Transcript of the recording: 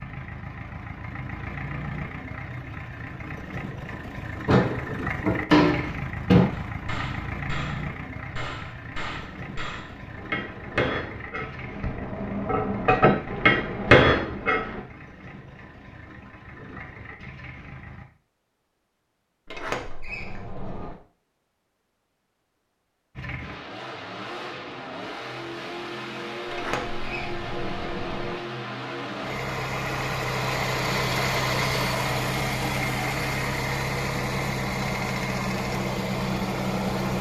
(no speech)